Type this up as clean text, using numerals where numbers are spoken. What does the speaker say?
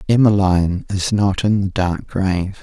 Emmeline is not in the dark grave.